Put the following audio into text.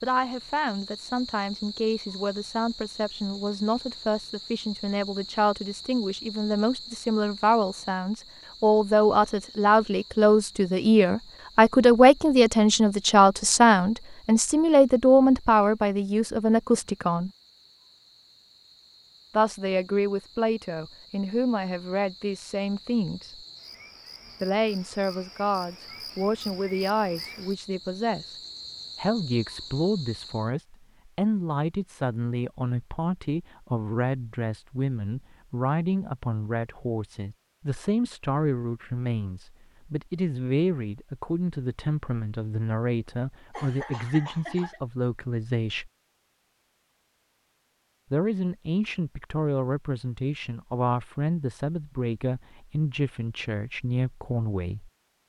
but I have found that sometimes in cases where the sound perception was not at first sufficient to enable the child to distinguish even the most dissimilar vowel sounds, although uttered loudly close to the ear, I could awaken the attention of the child to sound and stimulate the dormant power by the use of an acousticon. Thus they agree with Plato, in whom I have read these same things. The lame serve as guards, watching with the eyes which they possess. Helgi explored this forest and lighted suddenly on a party of red-dressed women riding upon red horses. The same story route remains, but it is varied according to the temperament of the narrator or the exigencies of localization. There is an ancient pictorial representation of our friend the Sabbath breaker in Jiffin Church near Conway.